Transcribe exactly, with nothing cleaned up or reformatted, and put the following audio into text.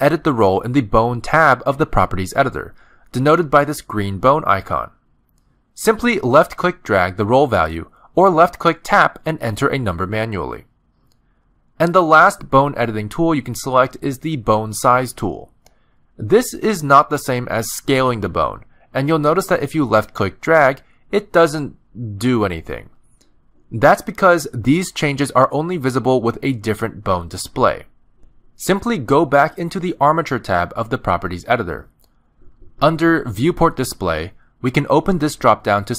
edit the role in the Bone tab of the Properties editor, denoted by this green bone icon. Simply left-click drag the role value, or left-click tap and enter a number manually. And the last bone editing tool you can select is the Bone Size tool. This is not the same as scaling the bone, and you'll notice that if you left-click drag, it doesn't do anything. That's because these changes are only visible with a different bone display. Simply go back into the Armature tab of the Properties editor. Under Viewport Display, we can open this drop-down to